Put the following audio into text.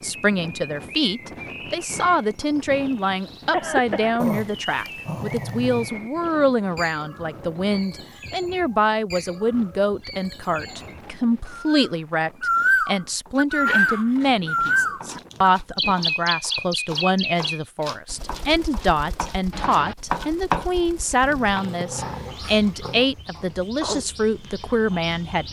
Springing to their feet, they saw the tin train lying upside down near the track, with its wheels whirling around like the wind, and nearby was a wooden goat and cart, completely wrecked and splintered into many pieces, off upon the grass close to one edge of the forest. And Dot and Tot and the Queen sat around this and ate of the delicious fruit the queer man had